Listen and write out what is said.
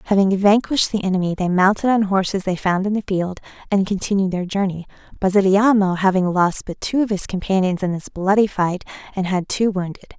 Having vanquished the enemy, they mounted on horses they found in the field and continued their journey. Basiliamo, having lost but 2 of his companions in this bloody fight and had 2 wounded,